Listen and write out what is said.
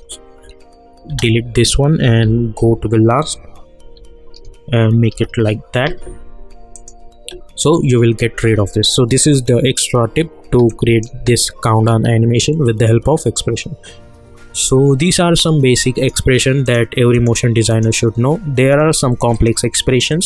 delete this one and go to the last and make it like that. So you will get rid of this. So this is the extra tip to create this countdown animation with the help of expression. So these are some basic expressions that every motion designer should know. There are some complex expressions